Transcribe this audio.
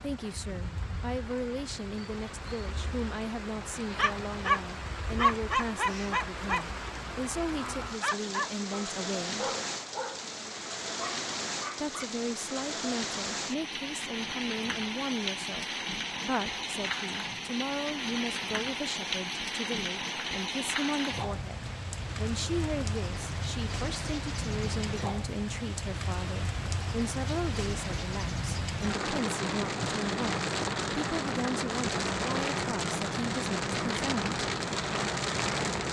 Thank you, sir. I have a relation in the next village whom I have not seen for a long while, and I will pass the note with him. And so he took his leave and went away. That's a very slight matter. Make haste and come in and warm yourself. But, said he, tomorrow you must go with the shepherd to the lake and kiss him on the forehead. When she heard this, she burst into tears and began to entreat her father. When several days had elapsed, and the prince did not return home, people began to wonder why it was that he was not returned.